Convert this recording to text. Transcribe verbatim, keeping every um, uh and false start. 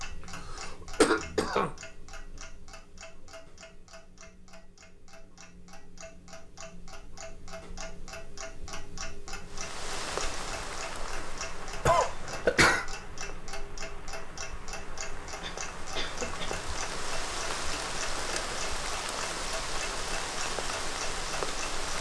(no speech)